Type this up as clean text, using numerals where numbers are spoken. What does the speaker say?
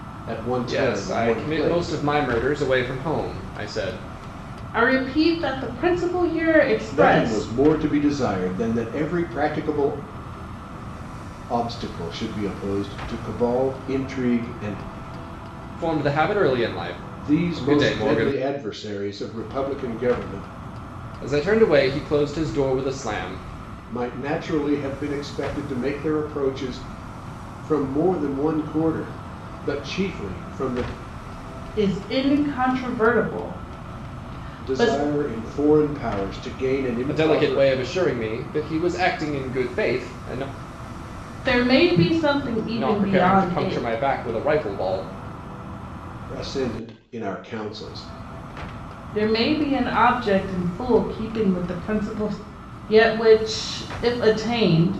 at one time. Yes, I commit most of my murders away from home, I said. I repeat that the principle here expressed... Nothing was more to be desired than that every practicable obstacle should be opposed to cabal, intrigue, and... Formed the habit early in life. These most deadly adversaries of Republican government... As I turned away, he closed his door with a slam. ...might naturally have been expected to make their approaches from more than one quarter, but chiefly from the... Is incontrovertible. Desire in foreign powers to gain an improper... A delicate way of assuring me that he was acting in good faith, and... There may be something even beyond it. Not preparing to puncture my back with a rifle ball. Ascendant in our counsels. There may be an object in full keeping with the principles, yet which, if attained,